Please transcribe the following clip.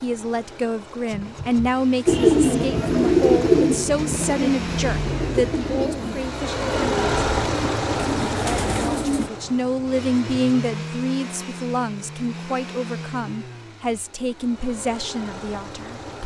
He has let go of Grim, and now makes his escape from the hole with so sudden a jerk that the old crayfish which no living being that breathes with lungs can quite overcome, has taken possession of the otter.